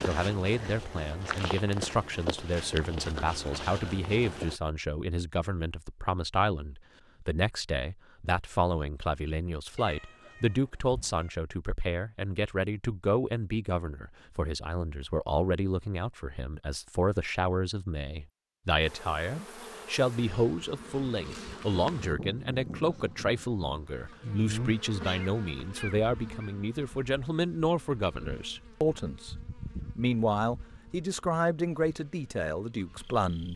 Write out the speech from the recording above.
So having laid their plans and given instructions to their servants and vassals how to behave to Sancho in his government of the Promised Island, the next day, that following Clavileño's flight, the Duke told Sancho to prepare and get ready to go and be governor, for his islanders were already looking out for him as for the showers of May. "Thy attire shall be hose of full length, a long jerkin, and a cloak a trifle longer. Loose breeches by no means, for they are becoming neither for gentlemen nor for governors." Importance. Meanwhile, he described in greater detail the Duke's plan.